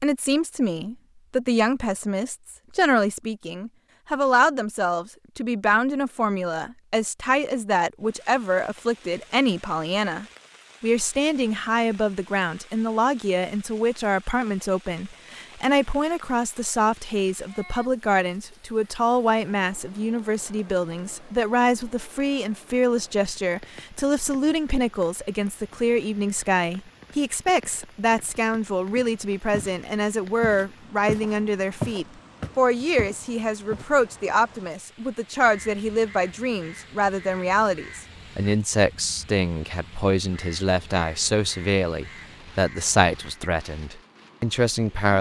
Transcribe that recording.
And it seems to me that the young pessimists, generally speaking, have allowed themselves to be bound in a formula as tight as that which ever afflicted any Pollyanna. We are standing high above the ground in the loggia into which our apartments open, and I point across the soft haze of the public gardens to a tall white mass of university buildings that rise with a free and fearless gesture to lift saluting pinnacles against the clear evening sky. He expects that scoundrel really to be present and, as it were, writhing under their feet. For years he has reproached the optimist with the charge that he lived by dreams rather than realities. An insect's sting had poisoned his left eye so severely that the sight was threatened. Interesting parallel